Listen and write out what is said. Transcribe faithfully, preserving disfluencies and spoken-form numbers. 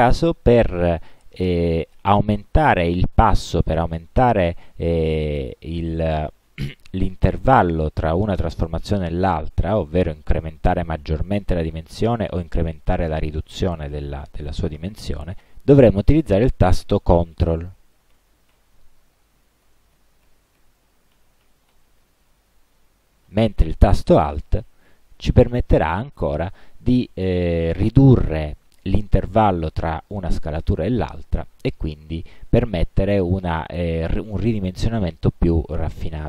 caso per eh, aumentare il passo, per aumentare eh, l'intervallo tra una trasformazione e l'altra, ovvero incrementare maggiormente la dimensione o incrementare la riduzione della, della sua dimensione, dovremo utilizzare il tasto control. Mentre il tasto alt ci permetterà ancora di eh, ridurre l'intervallo tra una scalatura e l'altra e quindi permettere una, eh, un ridimensionamento più raffinato.